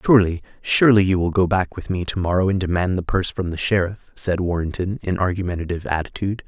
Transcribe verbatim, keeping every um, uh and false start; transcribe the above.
"Surely, surely you will go back with me tomorrow and demand the purse from the sheriff," said Warrenton in argumentative attitude.